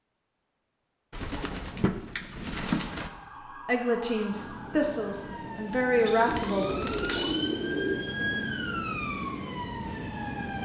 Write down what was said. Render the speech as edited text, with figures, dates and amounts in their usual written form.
Eglantines, thistles, and very irascible.